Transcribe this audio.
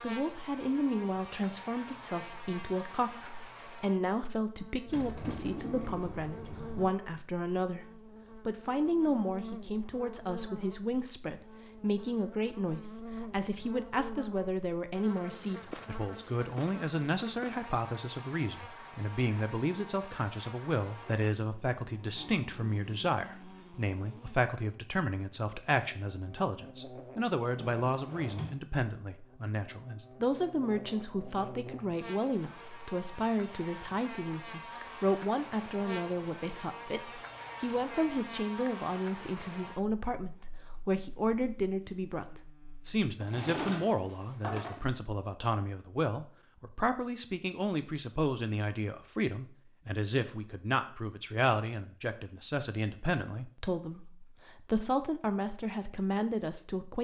The wolf had in the meanwhile transformed itself into a cock, and now fell to picking up the seeds of the pomegranate one after another. But finding no more, he came towards us with his wings spread, making a great noise, as if he would ask us whether there were any more seed. It holds good only as a necessary hypothesis of reason in a being that believes itself conscious of a will, that is, of a faculty distinct from mere desire, namely, a faculty of determining itself to action as an intelligence, in other words, by laws of reason independently on natural instincts. Those of the merchants who thought they could write well enough to aspire to this high dignity wrote one after another what they thought fit. He went from his chamber of audience into his own apartment, where he ordered dinner to be brought. Seems then as if the moral law, that is, the principle of autonomy of the will, were properly speaking only presupposed in the idea of freedom, and as if we could not prove its reality and objective necessity independently, told them, "The Sultan our master hath commanded us to acquaint